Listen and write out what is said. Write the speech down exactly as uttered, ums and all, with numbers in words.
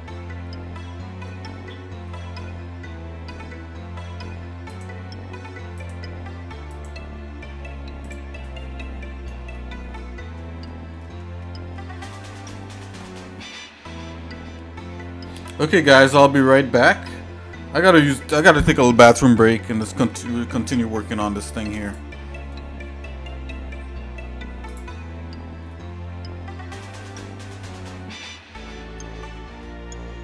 Okay guys, I'll be right back. I gotta use I gotta take a little bathroom break and let's continue continue working on this thing here.